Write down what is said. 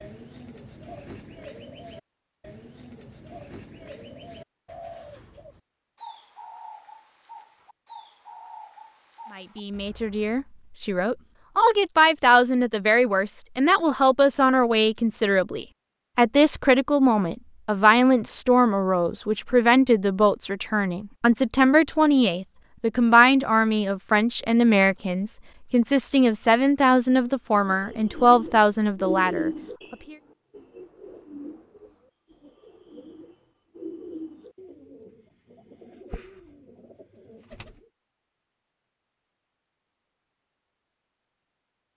Might be, Maître dear, she wrote. I'll get 5,000 at the very worst, and that will help us on our way considerably. At this critical moment, a violent storm arose which prevented the boats returning. On September 28th, the combined army of French and Americans, consisting of 7,000 of the former and 12,000 of the latter, appeared.